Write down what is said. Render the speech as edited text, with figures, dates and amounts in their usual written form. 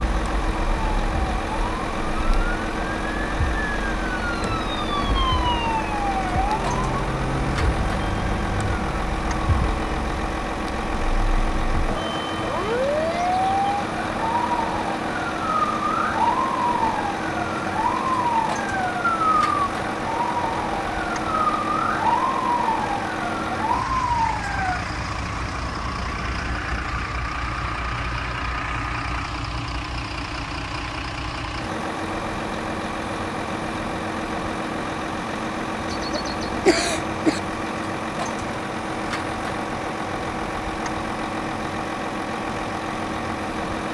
(no speech)